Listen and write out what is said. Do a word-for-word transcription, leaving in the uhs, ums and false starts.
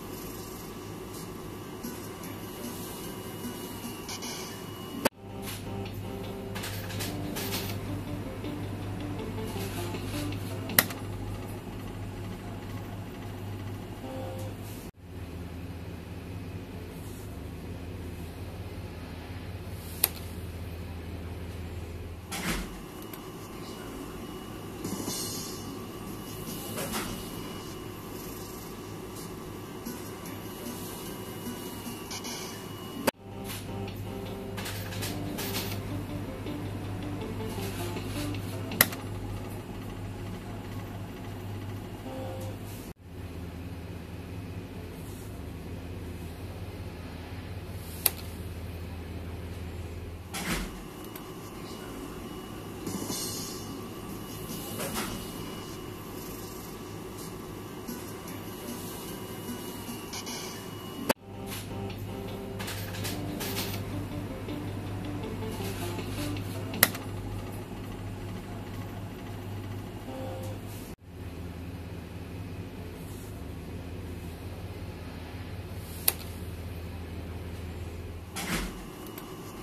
(no speech)